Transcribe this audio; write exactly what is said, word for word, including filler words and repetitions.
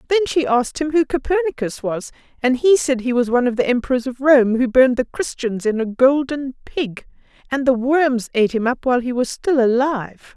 Then she asked him who Copernicus was, and he said he was one of the emperors of Rome who burned the Christians in a golden pig, and the worms ate him up while he was still alive.